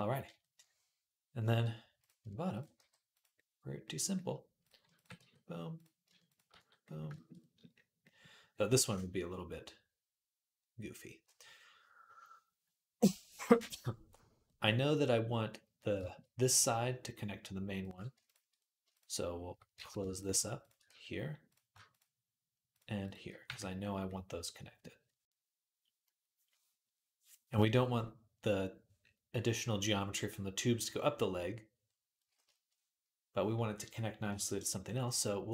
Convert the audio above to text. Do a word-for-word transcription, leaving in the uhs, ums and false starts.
Alrighty. And then the bottom, pretty too simple. Boom, boom. Now this one would be a little bit goofy. I know that I want the this side to connect to the main one. So we'll close this up here and here, because I know I want those connected. And we don't want the additional geometry from the tubes to go up the leg, but we want it to connect nicely to something else. So we'll